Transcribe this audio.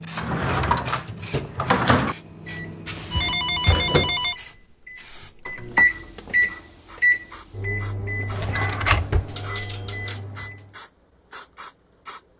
(no speech)